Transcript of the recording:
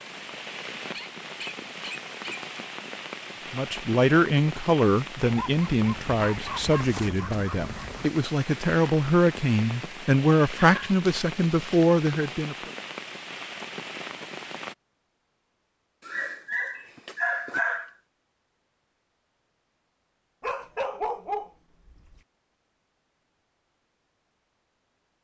much lighter in color than the Indian tribes subjugated by them. It was like a terrible hurricane, and where a fraction of a second before there had been